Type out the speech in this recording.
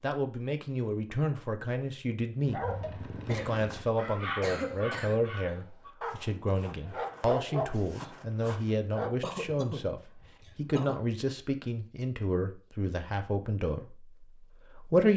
that will be making you a return for a kindness you did me." His glance fell upon the gold, rare-colored hair, which had grown again. Polishing tools, and though he had not wished to show himself, he could not resist speaking into her through the half-open door. "What are